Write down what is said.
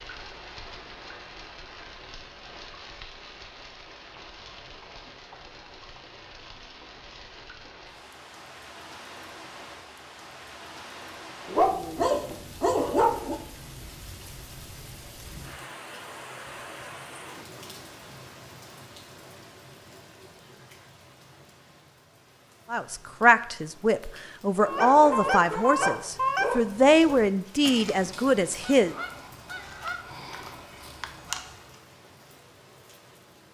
Klaus cracked his whip over all the 5 horses, for they were indeed as good as his.